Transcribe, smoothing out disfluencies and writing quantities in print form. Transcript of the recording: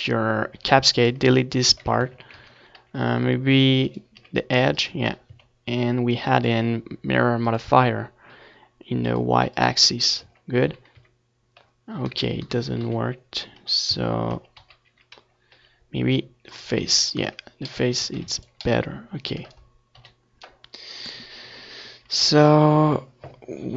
your cascade, delete this part, maybe the edge, yeah, and we add in mirror modifier in the y-axis. Good. Okay, it doesn't work, so maybe face, yeah, the face it's better. Okay, so